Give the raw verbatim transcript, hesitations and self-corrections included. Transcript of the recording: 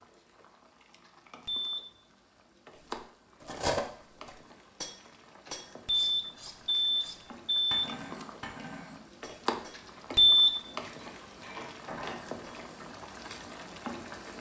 (no speech)